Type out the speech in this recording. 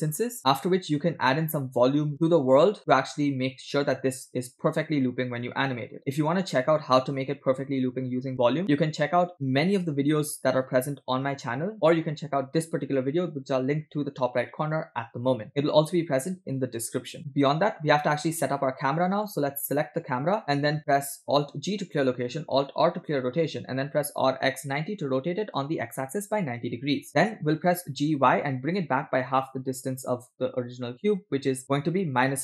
instances, after which you can add in some volume to the world to actually make sure that this is perfectly looping when you animate it. If you want to check out how to make it perfectly looping using volume, you can check out many of the videos that are present on my channel, or you can check out this particular video, which I'll link to the top right corner at the moment. It will also be present in the description. Beyond that, we have to actually set up our camera now. So let's select the camera and then press Alt-G to clear location, Alt-R to clear rotation, and then press RX90 to rotate it on the x-axis by 90 degrees. Then we'll press GY and bring it back by half the distance of the original cube, which is going to be